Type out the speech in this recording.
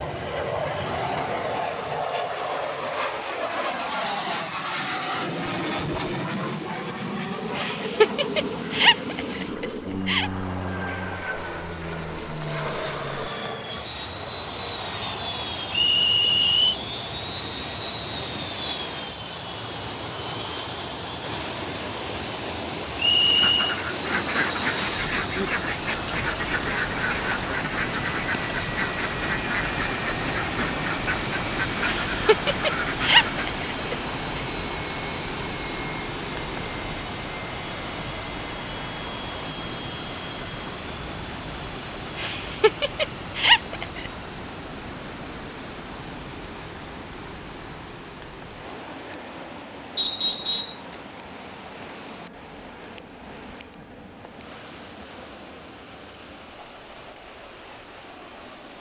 (no speech)